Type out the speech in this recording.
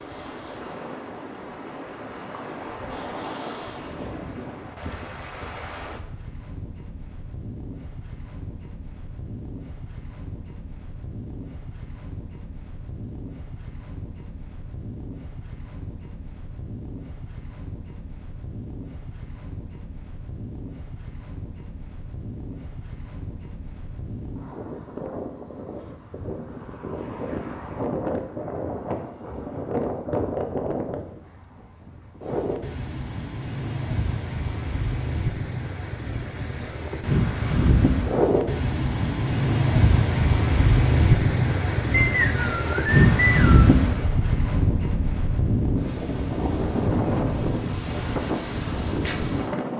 (no speech)